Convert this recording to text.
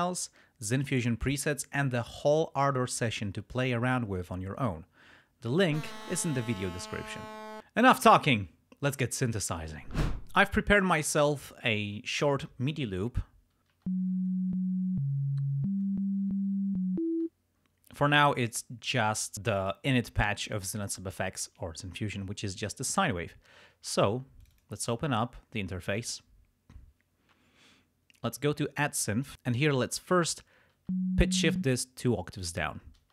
ZenFusion presets, and the whole Ardour session to play around with on your own. The link is in the video description. Enough talking, let's get synthesizing. I've prepared myself a short MIDI loop. For now, it's just the init patch of ZenSubFX or ZenFusion, which is just a sine wave. So let's open up the interface. Let's go to Add Synth, and here let's first pitch shift this 2 octaves down.